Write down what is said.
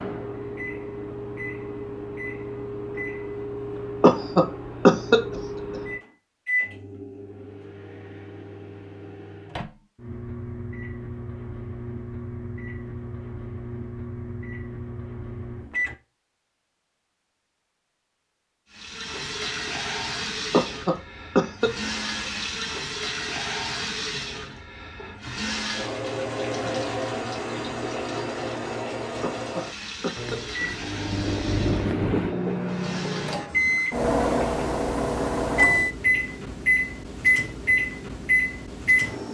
(no speech)